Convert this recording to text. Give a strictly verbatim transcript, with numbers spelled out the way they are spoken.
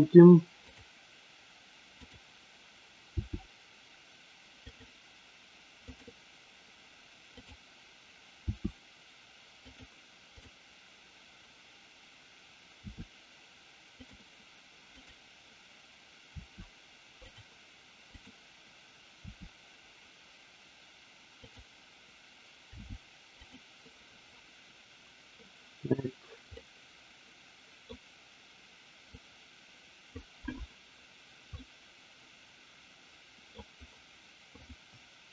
Kim Evet.